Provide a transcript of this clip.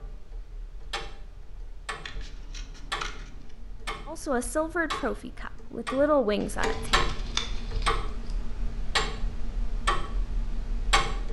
Also a silver trophy cup with little wings on its head.